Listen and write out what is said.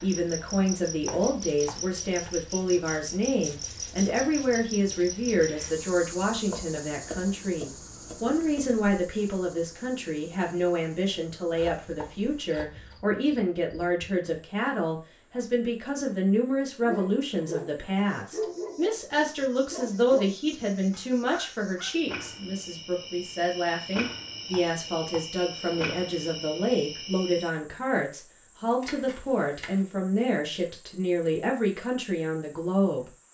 Even the coins of the old days were stamped with Bolivar's name, and everywhere he is revered as the George Washington of that country. One reason why the people of this country have no ambition to lay up for the future, or even get large herds of cattle, has been because of the numerous revolutions of the past. Miss Esther looks as though the heat had been too much for her cheeks, Mrs. Brookley said, laughing. The asphalt is dug from the edges of the lake, loaded on carts, hauled to the port, and from there shipped to nearly every country on the globe.